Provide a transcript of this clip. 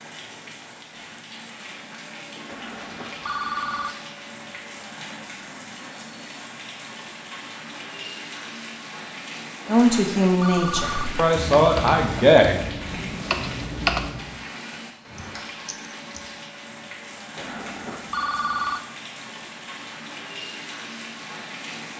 Known to human nature. After I saw it, I gagged.